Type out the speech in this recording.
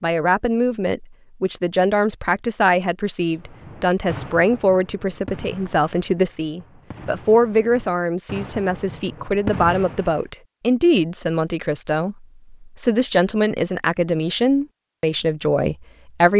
By a rapid movement, which the gendarme's practiced eye had perceived, Dantes sprang forward to precipitate himself into the sea, but 4 vigorous arms seized him as his feet quitted the bottom of the boat. "Indeed," said Monte Cristo. "So this gentleman is an academician?" Of joy. Every